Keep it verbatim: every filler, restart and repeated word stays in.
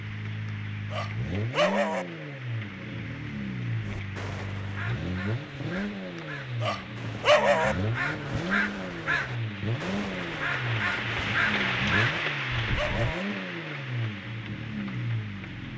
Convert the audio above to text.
(no speech)